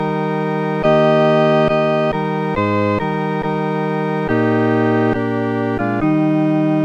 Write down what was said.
(no speech)